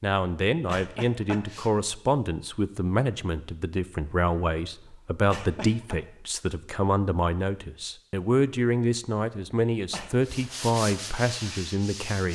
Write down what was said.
Now and then I have entered into correspondence with the management of the different railways about the defects that have come under my notice. There were during this night as many as 35 passengers in the carriage.